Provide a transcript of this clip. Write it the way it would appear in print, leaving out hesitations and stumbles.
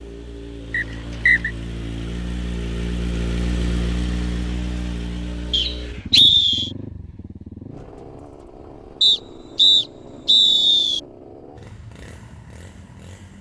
(no speech)